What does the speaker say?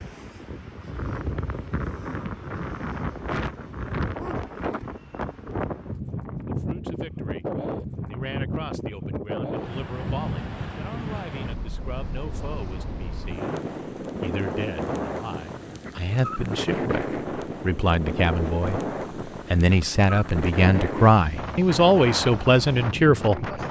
The fruits of victory. They ran across the open ground with deliberate volley, but on arriving at the scrub no foe was to be seen, either dead or alive. "I have been shipwrecked," replied the cabin boy, and then he sat up and began to cry. He was always so pleasant and cheerful.